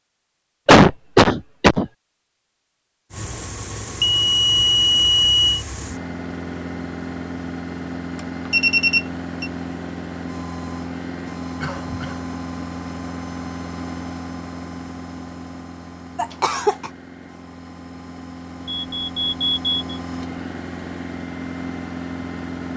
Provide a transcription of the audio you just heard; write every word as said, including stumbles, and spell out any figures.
(no speech)